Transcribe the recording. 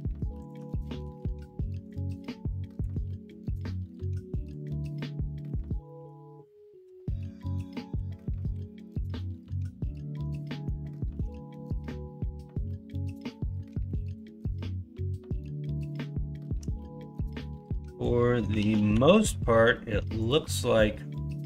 For the most part, it looks like